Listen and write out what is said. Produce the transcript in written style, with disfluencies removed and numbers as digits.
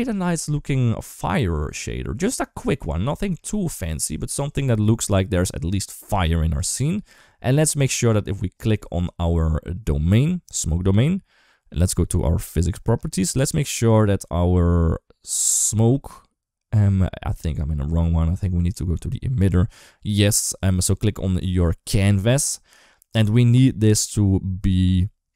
a nice looking fire shader, just a quick one, nothing too fancy, but something that looks like there's at least fire in our scene. And let's make sure that if we click on our domain, smoke domain, and let's go to our physics properties, let's make sure that our smoke, I think I'm in the wrong one. I think we need to go to the emitter. Yes, so click on your canvas, and we need this to be